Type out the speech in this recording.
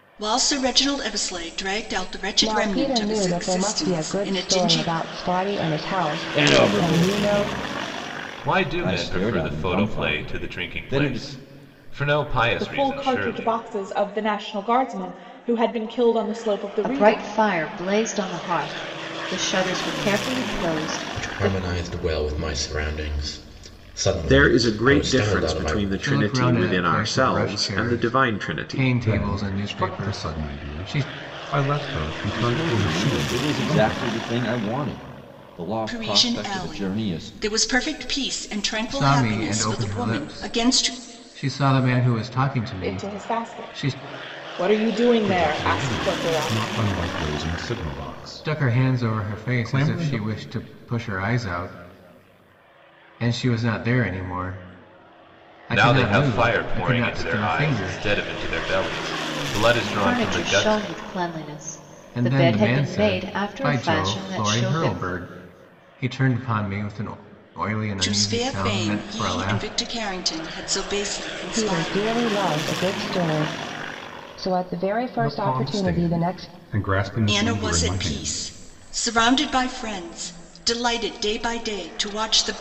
While Sir Reginald Eversleigh dragged out the wretched remnant of his existence in a dingy... about Spotty and his house. And over. Why do men prefer the photoplay to the drinking place? For no pious reason, surely. The full cartridge boxes of the National Guardsmen who had been killed on the slope of the Rita. A bright fire blazed on the hearth. The shutters were carefully closed. To harmonized well with my surroundings. Suddenly, there is a great difference between the Trinity within ourselves and the Divine Trinity. Cane tables and newspapers. Suddenly, I left her and turned to her shoes. It was exactly the thing I wanted. The lost Parisian prospect of the journey is... There was perfect peace and tranquil happiness for the woman against... She saw the man who was talking to me. Into his basket. What are you doing there? asked Courfeyrac. Not unlike those in the signal box. Stuck her hands over her face as if she wished to push her eyes out. And she was not there anymore. Now they have fire pouring into their eyes instead of into their bellies. Blood is drawn from the guts. Shone with cleanliness. And the bed had been made after a fashion that showed him. He turned upon me with an oily and uneasy sound meant for a laugh. And Victor Carrington had so basely conspired. He dearly loved a good story. So at the very first opportunity the next... Anna was at peace, surrounded by friends, delighted day by day to watch the